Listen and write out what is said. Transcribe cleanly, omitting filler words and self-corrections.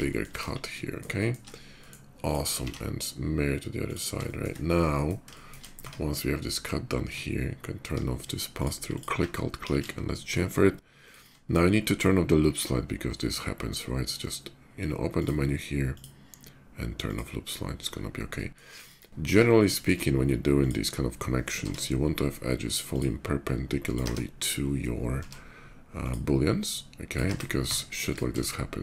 bigger cut here, okay? Awesome, and mirror to the other side. Right now, once we have this cut done here, you can turn off this pass-through, click, alt, click, and let's chamfer it. Now I need to turn off the loop slide because this happens, right? So just, you know, open the menu here and turn off loop slide. It's gonna be okay. Generally speaking, when you're doing these kind of connections, you want to have edges falling perpendicularly to your booleans, okay? Because shit like this happens.